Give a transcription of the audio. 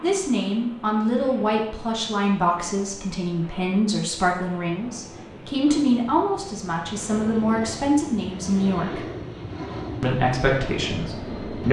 This name, on little white plush-lined boxes containing pins or sparkling rings, came to mean almost as much as some of the more expensive names in New York. Expectations.